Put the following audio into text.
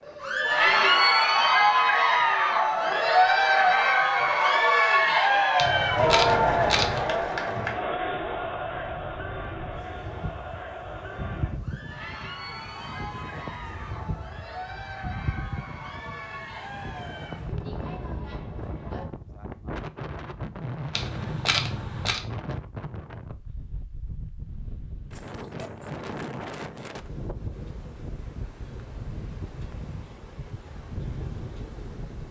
(no speech)